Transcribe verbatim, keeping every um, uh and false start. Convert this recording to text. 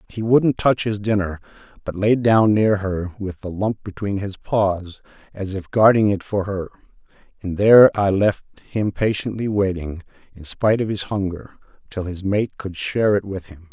He wouldn't touch his dinner, but laid down near her with the lump between his paws, as if guarding it for her. And there I left him patiently waiting, in spite of his hunger, till his mate could share it with him.